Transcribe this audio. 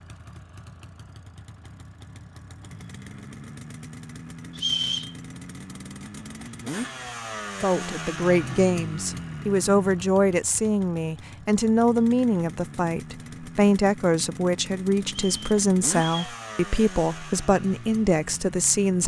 At the great games. He was overjoyed at seeing me, and to know the meaning of the fight, faint echoes of which had reached his prison cell. The people was but an index to the scenes